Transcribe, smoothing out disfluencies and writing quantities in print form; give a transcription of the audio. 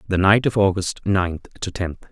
the night of August 9th to 10th.